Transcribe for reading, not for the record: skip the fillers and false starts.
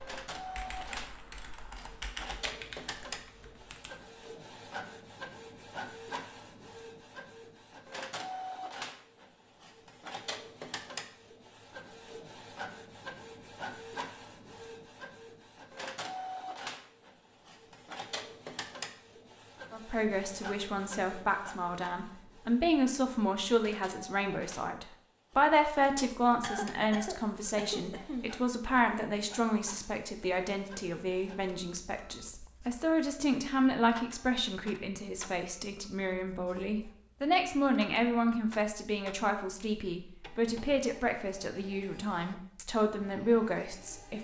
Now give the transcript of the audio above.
Progress to wish oneself back, smiled Anne, and being a sophomore surely has its rainbow side. By their furtive glances and earnest conversation, it was apparent that they strongly suspected the identity of the avenging spectres. "I saw a distinct Hamlet-like expression creep into his face," stated Miriam boldly. The next morning everyone confessed to being a trifle sleepy, but appeared at breakfast at the usual time. Told them that real ghosts, if